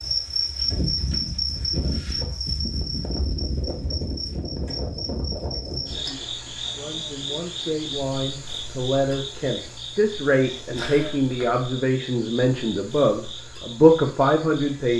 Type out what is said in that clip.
One straight line to letter K. At this rate, and taking the observations mentioned above, a book of 500 pages